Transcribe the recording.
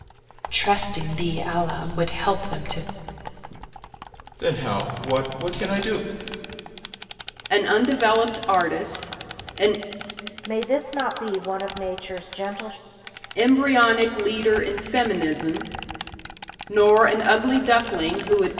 Trusting thee, Allah, would help them to... Then how? What can I do? An undeveloped artist, May this not be one of nature's gentle... embryonic leader in feminism, nor an ugly duckling who would...